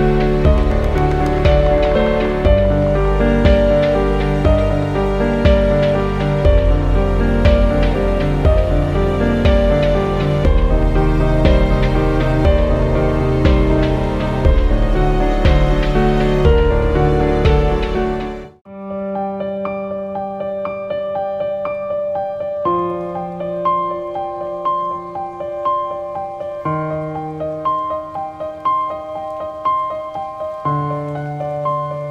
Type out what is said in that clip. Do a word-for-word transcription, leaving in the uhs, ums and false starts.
(no speech)